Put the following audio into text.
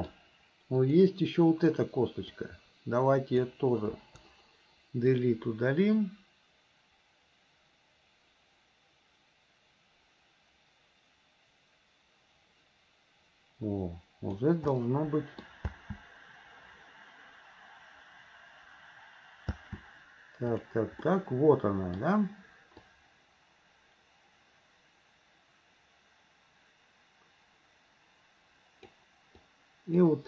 Но есть еще вот эта косточка. Давайте ее тоже delete удалим. О, уже должно быть. Так, вот она, да? И вот